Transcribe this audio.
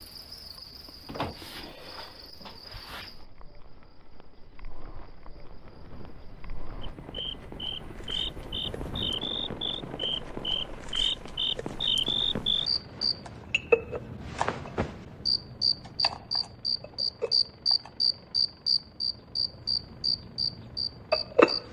(no speech)